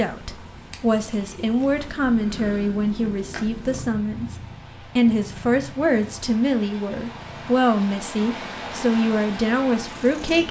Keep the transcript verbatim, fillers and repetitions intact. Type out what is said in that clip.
doubt, was his inward commentary when he received the summons, and his first words to Milly were, "Well, missy, so you are down with fruit cake